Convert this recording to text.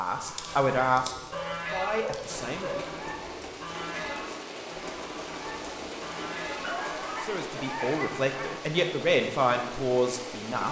I would ask why at the same rate, so as to be all reflected, and yet the red find cause enough